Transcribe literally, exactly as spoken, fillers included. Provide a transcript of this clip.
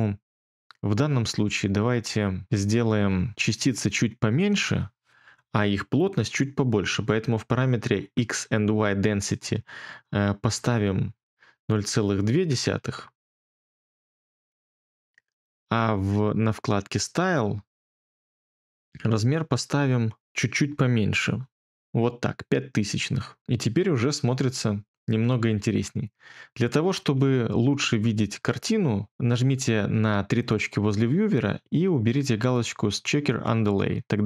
в данном случае давайте сделаем частицы чуть поменьше, а их плотность чуть побольше. Поэтому в параметре x and y density поставим ноль целых две десятых, а в, на вкладке Style размер поставим чуть-чуть поменьше. Вот так, пять тысячных. И теперь уже смотрится немного интересней. Для того, чтобы лучше видеть картину, нажмите на три точки возле вьювера и уберите галочку с Checker Underlay. Тогда